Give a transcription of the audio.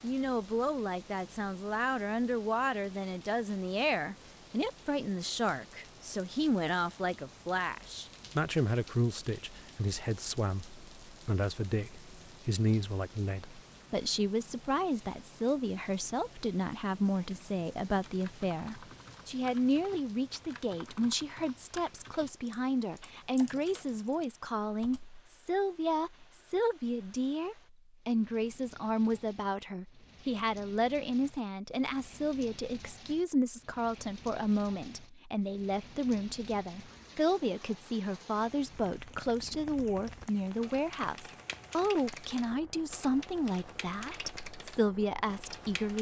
You know, a blow like that sounds louder underwater than it does in the air, and it frightened the shark, so he went off like a flash. Matcham had a cruel stitch, and his head swam, and as for Dick, his knees were like lead. But she was surprised that Sylvia herself did not have more to say about the affair. She had nearly reached the gate when she heard steps close behind her, and Grace's voice calling, "Sylvia, Sylvia, dear." And Grace's arm was about her. He had a letter in his hand and asked Sylvia to excuse Mrs. Carleton for a moment, and they left the room together. Sylvia could see her father's boat close to the wharf near the warehouse. "Oh, can I do something like that?" Sylvia asked eagerly.